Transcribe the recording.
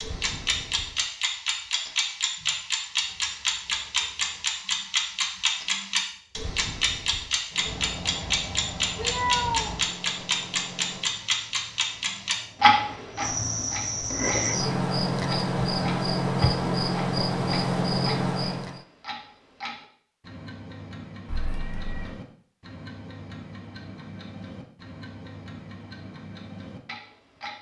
(no speech)